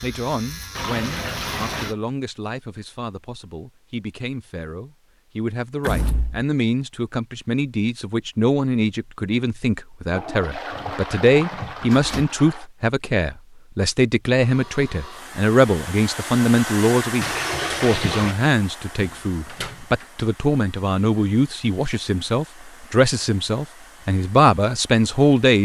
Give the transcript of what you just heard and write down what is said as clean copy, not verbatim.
Later on, when, after the longest life of his father possible, he became pharaoh, he would have the right and the means to accomplish many deeds of which no one in Egypt could even think without terror. But today he must in truth have a care, lest they declare him a traitor and a rebel against the fundamental laws of Egypt, force his own hands to take food. But to the torment of our noble youths he washes himself, dresses himself, and his barber spends whole days